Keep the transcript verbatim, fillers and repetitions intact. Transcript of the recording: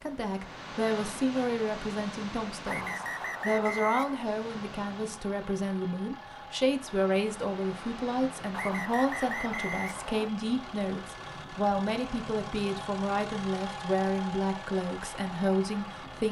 A deck there was scenery representing tombstones. There was a round hole in the canvas to represent the moon, shades were raised over the footlights, and from horns and contrabass came deep notes, while many people appeared from right and left wearing black cloaks and holding